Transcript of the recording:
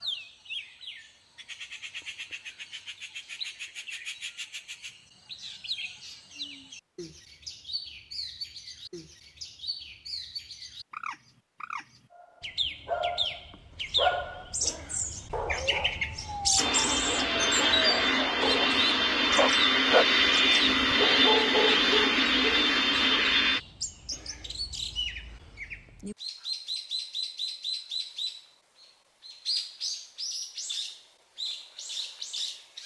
(no speech)